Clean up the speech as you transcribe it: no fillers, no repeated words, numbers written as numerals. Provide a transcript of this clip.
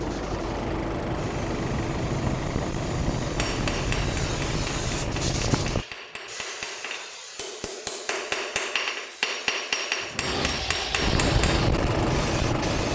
(no speech)